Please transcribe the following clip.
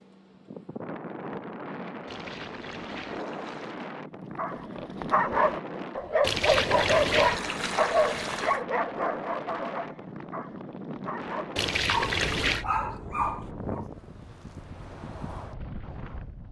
(no speech)